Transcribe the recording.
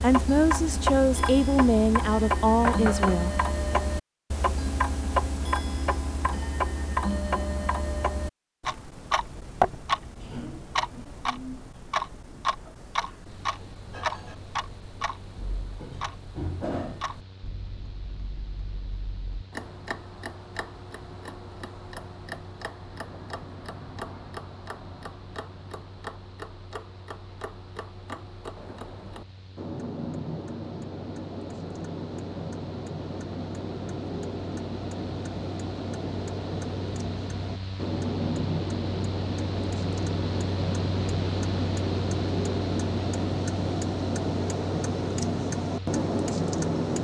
And Moses chose able men out of all Israel.